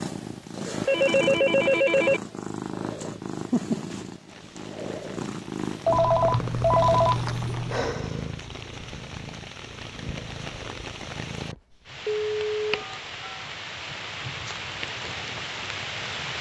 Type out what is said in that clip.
(no speech)